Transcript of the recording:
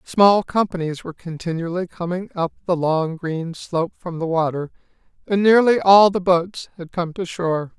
Small companies were continually coming up the long green slope from the water, and nearly all the boats had come to shore.